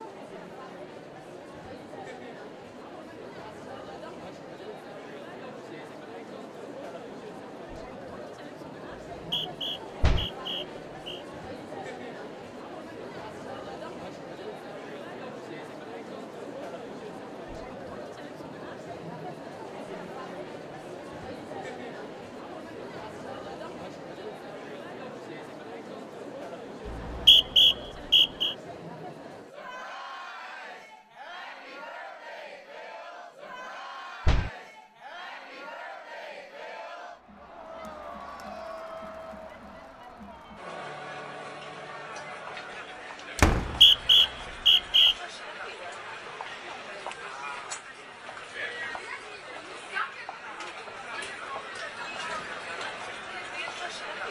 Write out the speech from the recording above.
(no speech)